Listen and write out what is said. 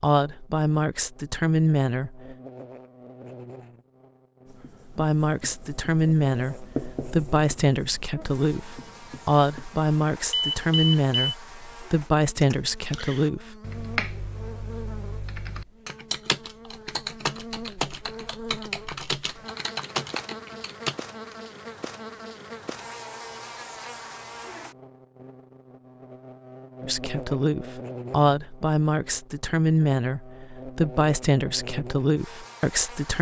awed by Mark's determined manner. The bystanders kept aloof. Awed by Mark's determined manner, the bystanders kept aloof. Awed by Mark's determined manner, the bystanders kept aloof.